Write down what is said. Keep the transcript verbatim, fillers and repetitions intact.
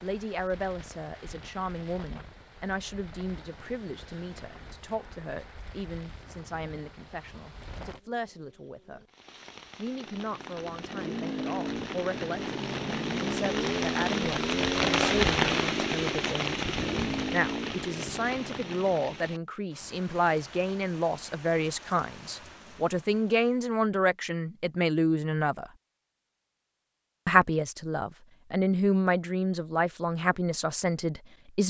Lady Arabella is a charming woman, and I should have deemed it a privilege to meet her, to talk to her, even since I am in the confessional, to flirt a little with her. Mimi could not for a long time think at all, or recollect it, and said that Adam wanted, Now, it is a scientific law that increase implies gain and loss of various kinds. What a thing gains in one direction, it may lose in another. Happy as to love, and in whom my dreams of lifelong happiness are centered, is